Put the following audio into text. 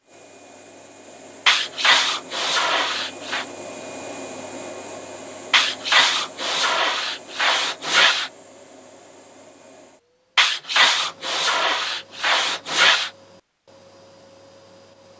(no speech)